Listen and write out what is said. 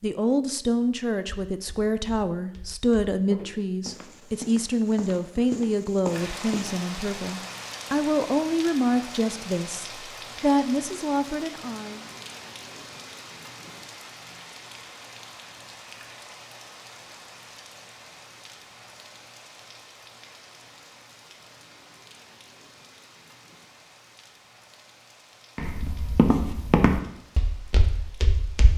The old stone church with its square tower stood amid trees, its eastern window faintly aglow with crimson and purple. I will only remark just this, that Mrs. Lawford and I...